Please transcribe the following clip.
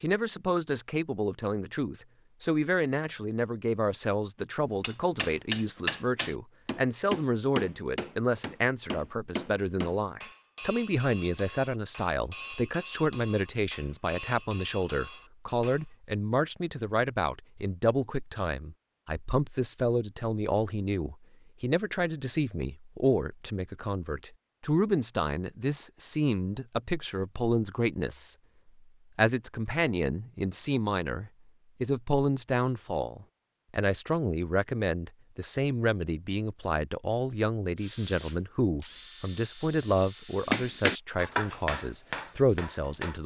He never supposed us capable of telling the truth, so we very naturally never gave ourselves the trouble to cultivate a useless virtue, and seldom resorted to it unless it answered our purpose better than the lie. Coming behind me as I sat on a stile, they cut short my meditations by a tap on the shoulder, collared, and marched me to the right about in double-quick time. I pumped this fellow to tell me all he knew. He never tried to deceive me, or to make a convert. To Rubinstein, this seemed a picture of Poland's greatness, as its companion, in C minor, is of Poland's downfall, and I strongly recommend the same remedy being applied to all young ladies and gentlemen who, from disappointed love or other such trifling causes, throw themselves into